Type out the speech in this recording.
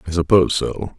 I suppose so.